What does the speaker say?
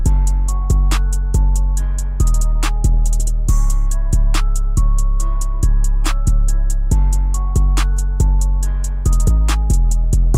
(no speech)